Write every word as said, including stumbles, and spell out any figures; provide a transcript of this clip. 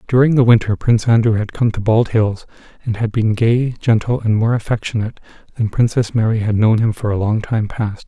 During the winter, Prince Andrew had come to Bald Hills, and had been gay, gentle, and more affectionate than Princess Mary had known him for a long time past.